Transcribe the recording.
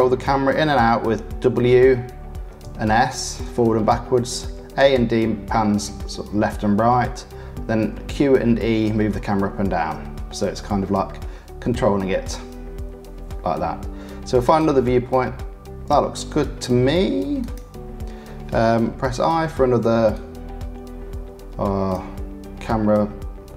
Roll the camera in and out with W and S, forward and backwards. A and D pans sort of left and right. Then Q and E move the camera up and down. So it's kind of like controlling it like that. So we'll find another viewpoint. That looks good to me. Press I for another camera